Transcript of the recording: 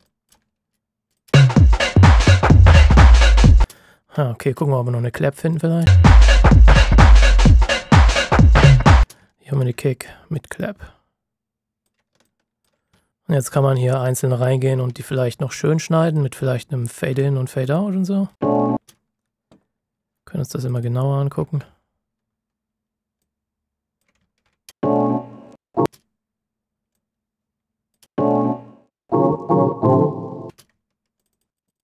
Okay, gucken wir, ob wir noch eine Clap finden vielleicht. Hier haben wir eine Kick mit Clap. Und jetzt kann man hier einzeln reingehen und die vielleicht noch schön schneiden mit vielleicht einem Fade-In und Fade-Out und so. Wir können uns das immer genauer angucken.